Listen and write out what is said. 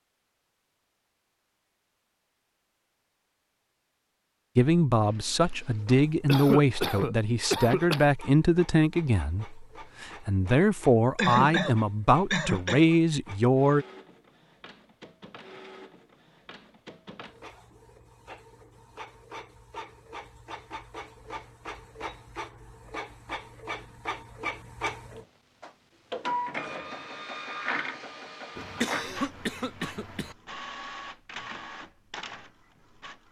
giving Bob such a dig in the waistcoat that he staggered back into the tank again. And therefore I am about to raise your...